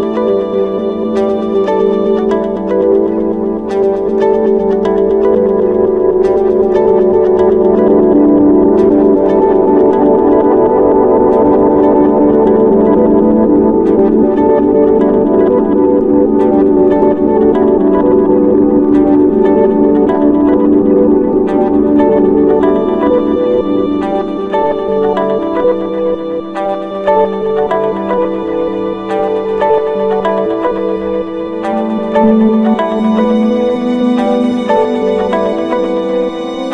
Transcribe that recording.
(no speech)